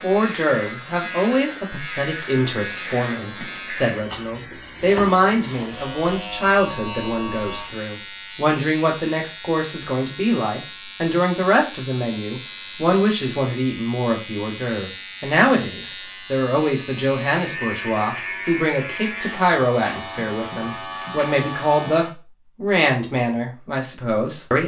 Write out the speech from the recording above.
Hors d'oeuvres have always a pathetic interest for me, said Reginald. They remind me of one's childhood that one goes through, wondering what the next course is going to be like, and during the rest of the menu, one wishes one had eaten more of the hors d'oeuvres. And nowadays, there are always the Johannesbourgeois who bring a Cape to Cairo atmosphere with them, what may be called the Rand manner, I suppose.